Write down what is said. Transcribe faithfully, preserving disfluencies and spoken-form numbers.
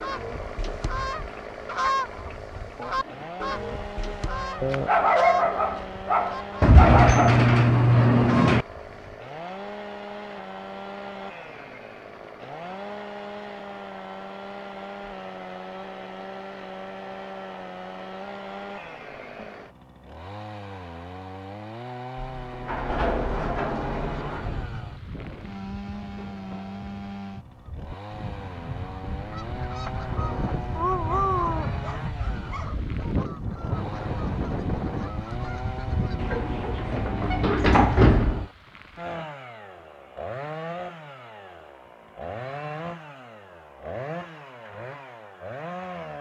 (no speech)